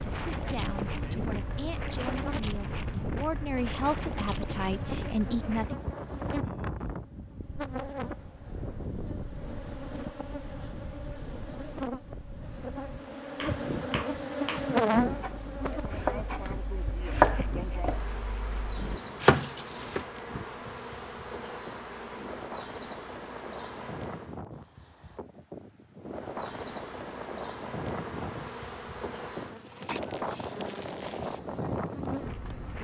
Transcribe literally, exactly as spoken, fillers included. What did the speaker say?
to sit down to one of Aunt Jane's meals in ordinary health and appetite and eat nothing